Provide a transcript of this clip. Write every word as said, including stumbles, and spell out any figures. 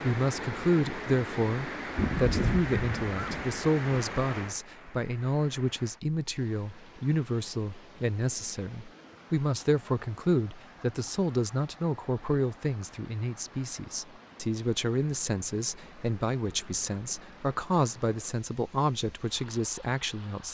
We must conclude, therefore, that through the intellect the soul knows bodies by a knowledge which is immaterial, universal, and necessary. We must therefore conclude that the soul does not know corporeal things through innate species. These which are in the senses, and by which we sense, are caused by the sensible object which exists actually outside.